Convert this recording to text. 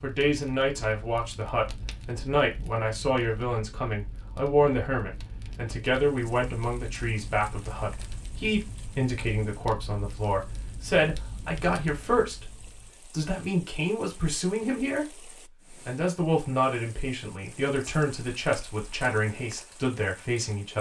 For days and nights I have watched the hut, and tonight, when I saw your villains coming, I warned the hermit, and together we went among the trees back of the hut. He, indicating the corpse on the floor, said, I got here first. Does that mean Cain was pursuing him here? And as the wolf nodded impatiently, the other turned to the chest with chattering haste, stood there facing each other.